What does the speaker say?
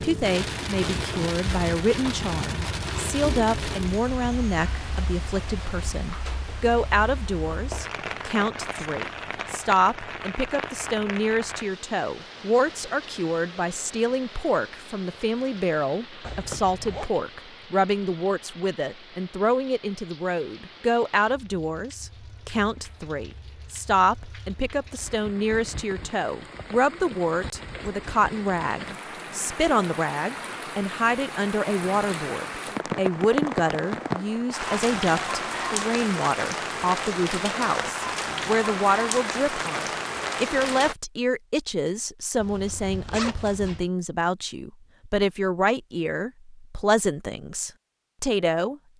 Toothache may be cured by a written charm, sealed up and worn around the neck of the afflicted person. Go out of doors, count 3. Stop and pick up the stone nearest to your toe. Warts are cured by stealing pork from the family barrel of salted pork, rubbing the warts with it, and throwing it into the road. Go out of doors, count 3. Stop and pick up the stone nearest to your toe. Rub the wart with a cotton rag. Spit on the rag and hide it under a water board, a wooden gutter used as a duct for rainwater off the roof of a house, where the water will drip on it. If your left ear itches, someone is saying unpleasant things about you. But if your right ear, pleasant things. Potato